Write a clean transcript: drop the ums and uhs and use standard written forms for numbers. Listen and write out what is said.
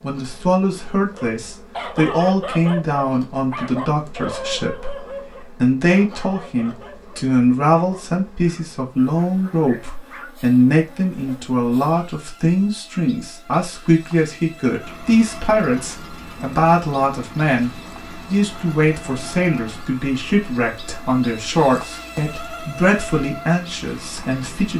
When the swallows heard this, they all came down onto the doctor's ship, and they told him to unravel some pieces of long rope and make them into a lot of thin strings as quickly as he could. These pirates, a bad lot of men, used to wait for sailors to be shipwrecked on their shores, get dreadfully anxious and fidgety